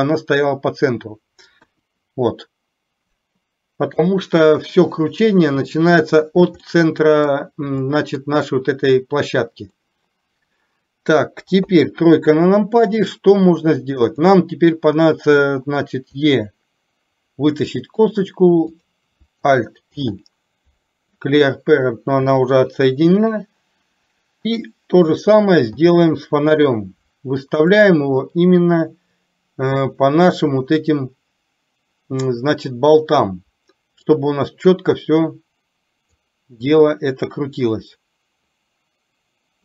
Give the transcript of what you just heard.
она стояла по центру. Вот. Потому что все кручение начинается от центра, значит, нашей вот этой площадки. Так, теперь тройка на нампаде. Что можно сделать? Нам теперь понадобится, значит, Е. Вытащить косточку. Alt-P. Clear Parent, но она уже отсоединена. И то же самое сделаем с фонарем. Выставляем его именно по нашим вот этим, значит, болтам. Чтобы у нас четко все дело это крутилось.